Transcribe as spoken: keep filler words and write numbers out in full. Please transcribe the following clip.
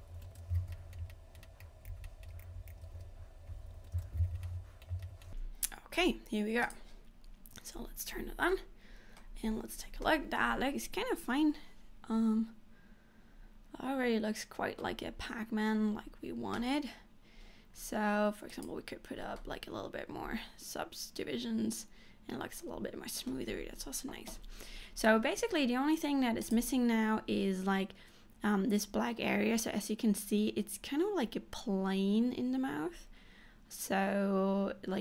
Okay, here we go. So let's turn it on and let's take a look. That looks kind of fine. Um, already looks quite like a Pac-Man like we wanted. So for example, we could put up like a little bit more subdivisions and it looks a little bit more smoother. That's also nice. So basically the only thing that is missing now is like um, this black area. So as you can see, it's kind of like a plane in the mouth. So like